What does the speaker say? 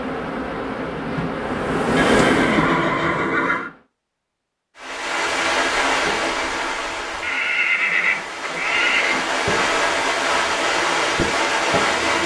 (no speech)